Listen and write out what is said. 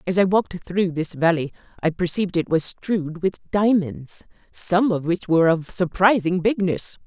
As I walked through this valley, I perceived it was strewed with diamonds, some of which were of surprising bigness.